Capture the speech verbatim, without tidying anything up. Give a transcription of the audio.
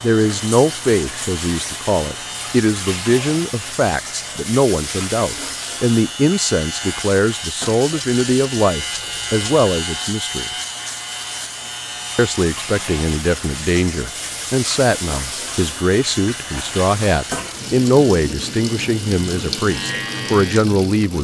There is no faith, as we used to call it. It is the vision of facts that no one can doubt. And the incense declares the sole divinity of life, as well as its mystery. Scarcely expecting any definite danger, and sat now, his gray suit and straw hat, in no way distinguishing him as a priest, for a general leave was